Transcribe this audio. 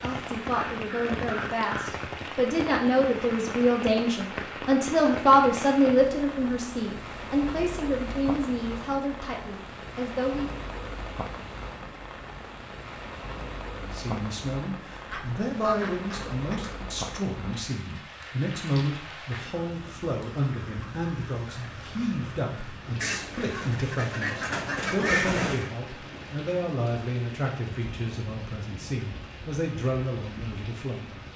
often thought we were going very fast, but did not know that there was real danger, until her father suddenly lifted her from her seat, and placing her between his knees, held her tightly, as though he... See you, Miss Snowdon, and thereby witnessed a most extraordinary scene. The next moment the whole floe under him and the dogs heaved up and split into fragments. Still they came to a halt, and they are lively and attractive features of our present scene as they drone along over the floe.